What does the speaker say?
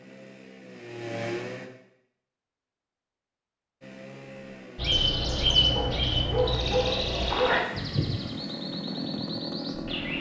(no speech)